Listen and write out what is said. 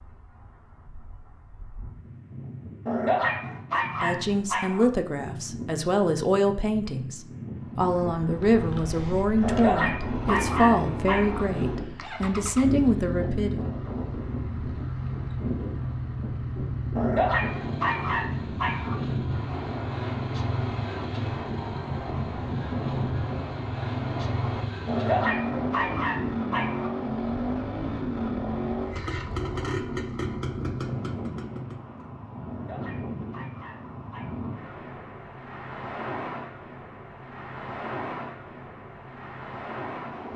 Etchings and lithographs, as well as oil paintings. All along the river was a roaring torrent, its fall very great, and descending with a rapidity.